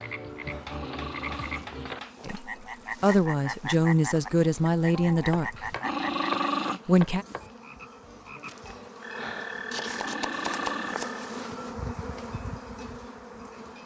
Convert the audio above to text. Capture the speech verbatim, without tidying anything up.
Otherwise, Joan is as good as my lady in the dark. When cat